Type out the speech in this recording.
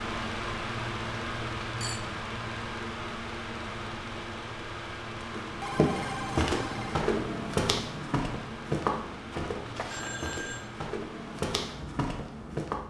(no speech)